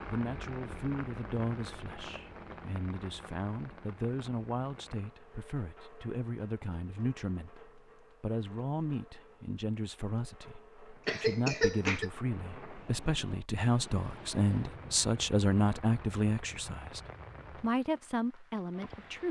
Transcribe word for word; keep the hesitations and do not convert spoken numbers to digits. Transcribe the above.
The natural food of a dog is flesh, and it is found that those in a wild state prefer it to every other kind of nutriment. But as raw meat engenders ferocity, it should not be given too freely, especially to house dogs and such as are not actively exercised. Might have some element of truth.